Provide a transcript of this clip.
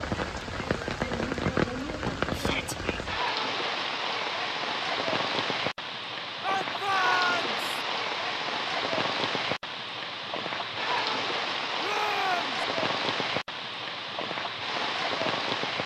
(no speech)